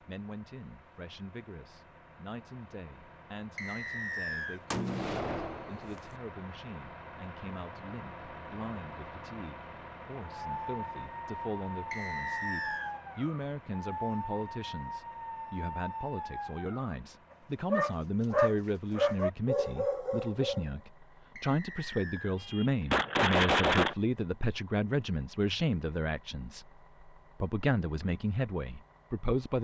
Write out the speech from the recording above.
Men went in, fresh and vigorous, night and day, and night and day they threw themselves into the terrible machine, and came out limp, blind with fatigue, hoarse and filthy, to fall on the floor and sleep. You Americans are born politicians. You have had politics all your lives. The Commissar of the Military Revolutionary Committee, little Vishniak, tried to persuade the girls to remain. The mayor said hopefully that the Petrograd regiments were ashamed of their actions. Propaganda was making headway. Proposed by